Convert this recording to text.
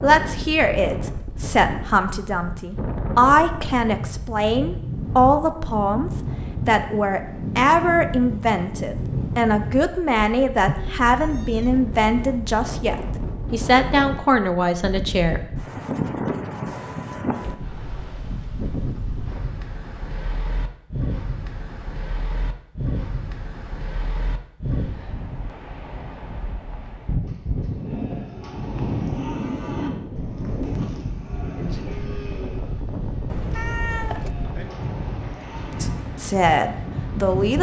"Let's hear it," said Humpty Dumpty. "I can explain all the poems that were ever invented, and a good many that haven't been invented just yet." He sat down cornerwise on a chair. Said the little